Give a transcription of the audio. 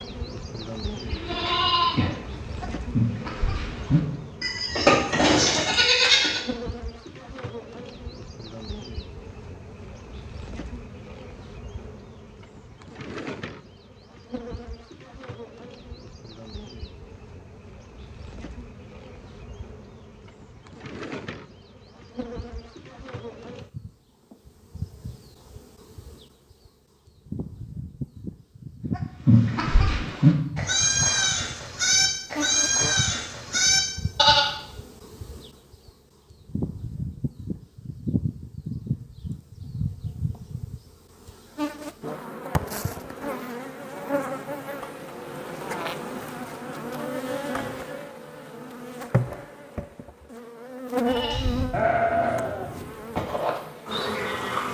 (no speech)